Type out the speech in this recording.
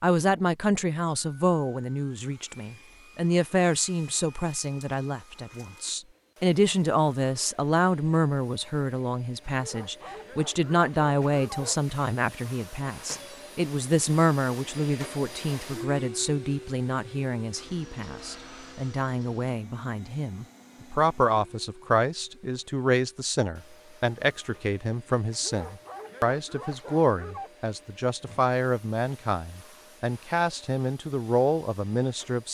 I was at my country house of Vaux when the news reached me, and the affair seemed so pressing that I left at once. In addition to all this, a loud murmur was heard along his passage, which did not die away till some time after he had passed. It was this murmur which Louis XIV regretted so deeply not hearing as he passed, and dying away behind him. The proper office of Christ is to raise the sinner, and extricate him from his sin. Christ of his glory as the justifier of mankind, and cast him into the role of a minister of